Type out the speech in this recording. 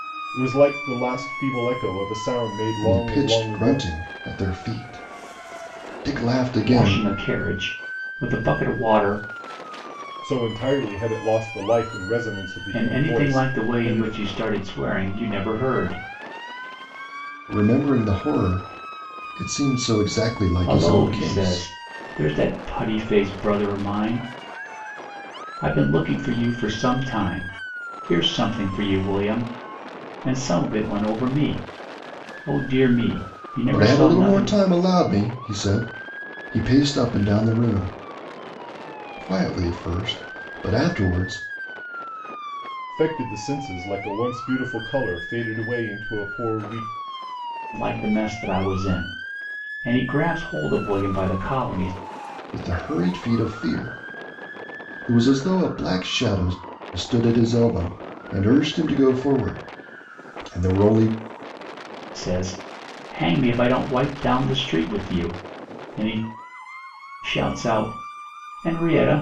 It was like the last feeble echo of a sound made long ago. Pitched grunting at their feet. Dick laughed again. Washing a carriage with a bucket of water. So entirely had it lost the life and resonance of the human voice. And anything like the way in which he started swearing, you never heard. Remembering the horror, it seemed so exactly like his own case. He says, there's that putty-faced brother of mine. I've been looking for you for some time. Here's something for you, William. And some of it went over me. Oh dear me, you never saw nothing. But I had a little more time allowed me, he said. He paced up and down the room. Quietly at first, but afterwards affected the senses like a once beautiful color faded away into a poor weak. Like the mess that I was in. And he grabs hold of William by the collar with the hurried feet of fear. It was as though a black shadow stood at his elbow and urged him to go forward. And there were only... says, hang me if I don't wipe down the street with you. And he shouts out, Henrietta,